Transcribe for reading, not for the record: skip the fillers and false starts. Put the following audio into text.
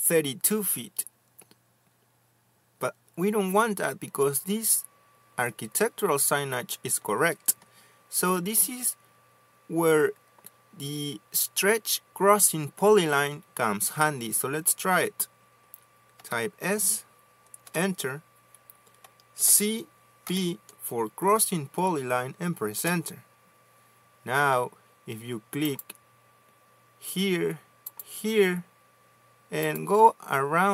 32 feet. But we don't want that because this architectural signage is correct. So this is where the stretch crossing polyline comes handy. So let's try it. Type S, enter, CP for crossing polyline and press enter. Now if you click here, and go around